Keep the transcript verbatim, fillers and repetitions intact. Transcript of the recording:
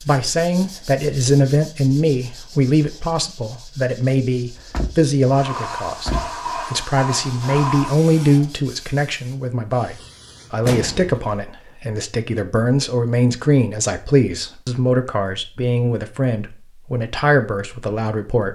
By saying that it is an event in me, we leave it possible that it may be physiological caused. Its privacy may be only due to its connection with my body. I lay a stick upon it, and the stick either burns or remains green as I please. Motor cars being with a friend when a tire burst with a loud report.